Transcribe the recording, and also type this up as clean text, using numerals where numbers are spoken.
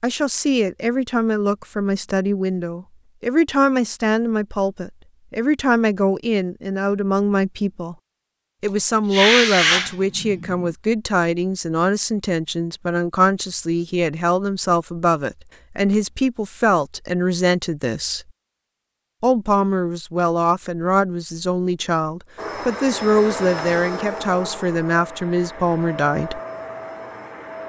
I shall see it every time I look from my study window, every time I stand in my pulpit, every time I go in and out among my people." It was some lower level to which he had come with good tidings and honest intentions, but unconsciously he had held himself above it, and his people felt and resented this. Old Palmer was well off, and Rod was his only child, but this Rose lived there and kept house for them after Miss Palmer died.